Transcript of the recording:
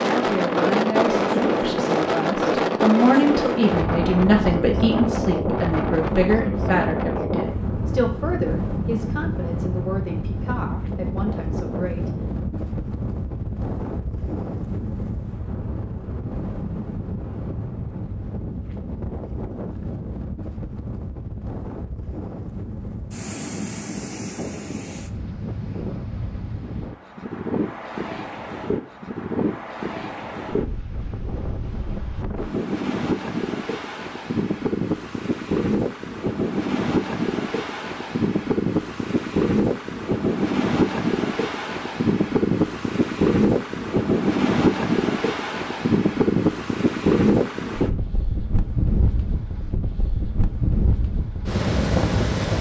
"Dear Lioness," she said at last, "from morning till evening they do nothing but eat and sleep, and they grow bigger and fatter every day." Still further, his confidence in the worthy Picard, at one time so great,